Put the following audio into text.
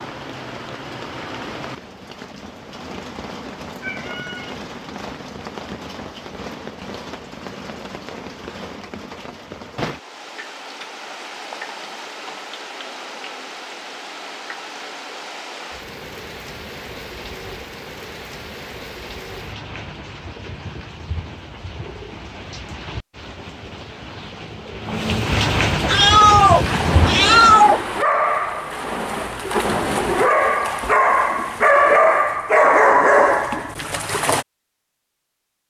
(no speech)